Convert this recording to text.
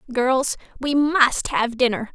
Girls, we must have dinner.